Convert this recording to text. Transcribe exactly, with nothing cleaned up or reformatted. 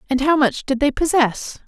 And how much did they possess?